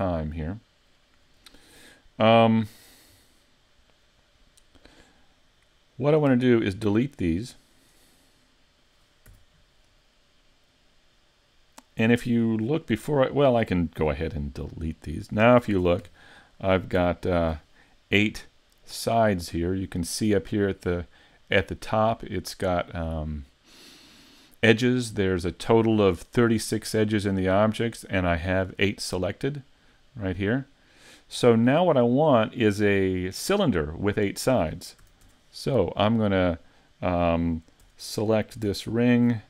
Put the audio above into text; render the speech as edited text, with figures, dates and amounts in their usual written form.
time here. What I want to do is delete these. And if you look before, well, I can go ahead and delete these. Now if you look, I've got 8 sides here. You can see up here at the top, it's got edges. There's a total of 36 edges in the objects, and I have 8 selected right here. So now what I want is a cylinder with 8 sides. So I'm going to select this ring,